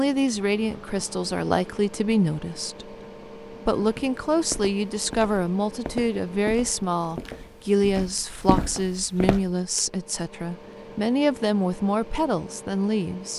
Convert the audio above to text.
Only these radiant crystals are likely to be noticed. But looking closely, you discover a multitude of very small Gilias, Phloxes, Mimulus, etc., many of them with more petals than leaves.